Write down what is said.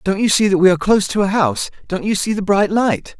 Don't you see that we are close to a house? Don't you see the bright light?